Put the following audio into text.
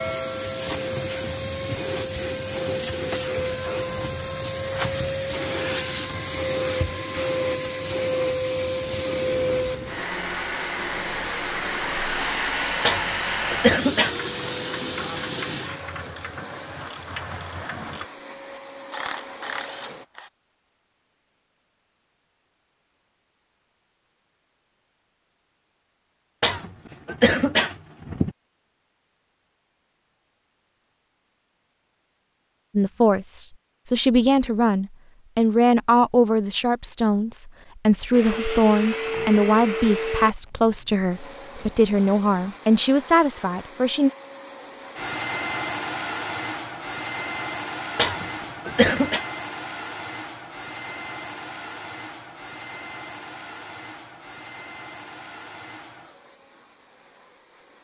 In the forest, so she began to run, and ran all over the sharp stones, and through the thorns, and the wild beasts passed close to her, but did her no harm, and she was satisfied, for she